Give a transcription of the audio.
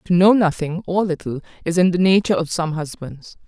To know nothing or little is in the nature of some husbands.